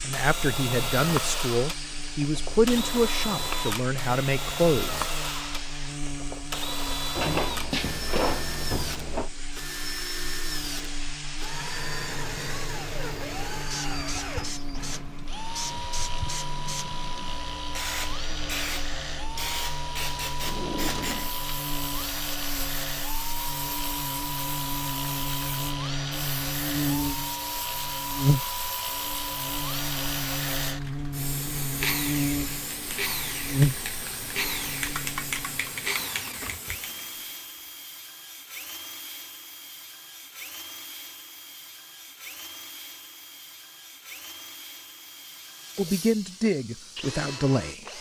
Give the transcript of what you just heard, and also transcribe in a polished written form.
And after he had done with school, he was put into a shop to learn how to make clothes. Will begin to dig without delay.